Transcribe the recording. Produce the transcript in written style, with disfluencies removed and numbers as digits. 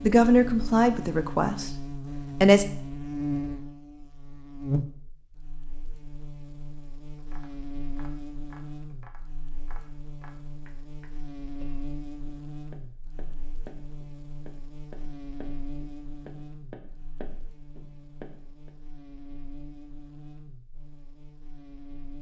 The governor complied with the request, and as